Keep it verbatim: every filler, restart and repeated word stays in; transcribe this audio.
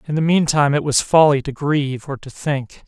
In the meantime, it was folly to grieve or to think.